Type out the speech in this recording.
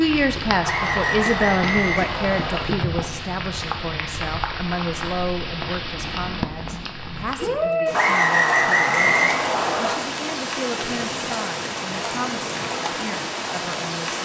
2 years passed before Isabella knew what character Peter was establishing for himself among his low and worthless comrades, passing into the esteem of Peter Raymond, and she began to feel a parent's pride in the promising appearance of her only son.